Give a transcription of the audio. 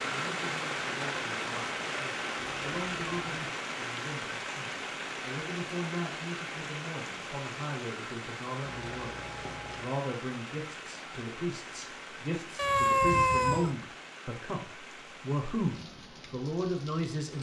Rather bring gifts to the priests. Gifts to the prince of Mond have come. Wahoo, the Lord of Noises